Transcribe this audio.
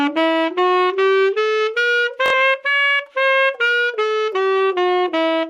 (no speech)